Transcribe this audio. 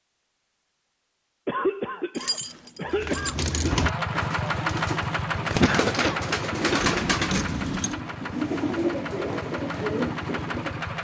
(no speech)